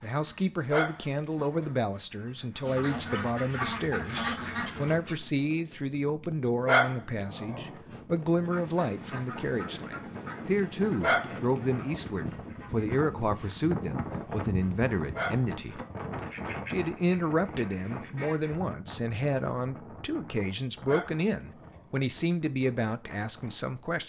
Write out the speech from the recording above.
The housekeeper held the candle over the balusters until I reached the bottom of the stairs, when I perceived through the open door along the passage a glimmer of light from the carriage lamp. Fear, too, drove them eastward, for the Iroquois pursued them with an inveterate enmity. She had interrupted him more than once, and had on 2 occasions broken in when he seemed to be about to ask me some question.